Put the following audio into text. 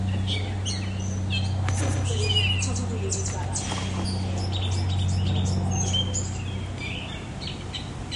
(no speech)